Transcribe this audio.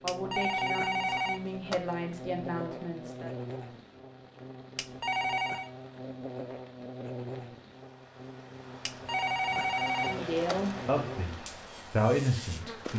bodega screaming headlines, the announcements that Miguel. Nothing. So innocent.